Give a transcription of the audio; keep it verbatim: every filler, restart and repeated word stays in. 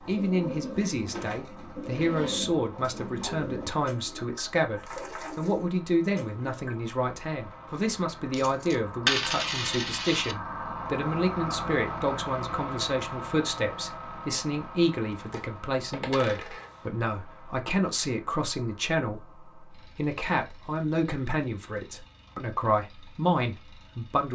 Even in his busiest day, the hero's sword must have returned at times to its scabbard, and what would he do then with nothing in his right hand? For this must be the idea of the wood-touching superstition, that a malignant spirit dogs one's conversational footsteps, listening eagerly for the complacent word, "But no, I cannot see it crossing the channel. In a cap I am no companion for it." And a cry, "Mine!" and bundles